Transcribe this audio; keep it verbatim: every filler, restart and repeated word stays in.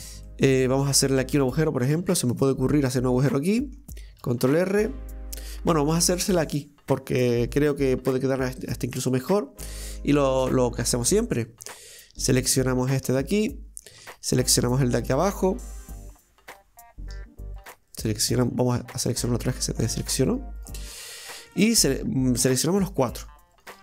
Eh, vamos a hacerle aquí un agujero, por ejemplo. Se me puede ocurrir hacer un agujero aquí. Control R. Bueno, vamos a hacérsela aquí, porque creo que puede quedar hasta incluso mejor. Y lo, lo que hacemos siempre. Seleccionamos este de aquí. Seleccionamos el de aquí abajo. Seleccionamos, vamos a seleccionar otra vez que se deseleccionó. Y sele seleccionamos los cuatro.